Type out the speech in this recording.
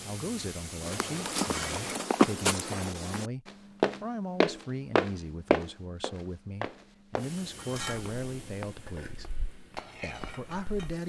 How goes it, Uncle Archie? Taking his hand warmly, for I am always free and easy with those who are so with me, and in this course I rarely fail to please. Yeah, for I heard Daddy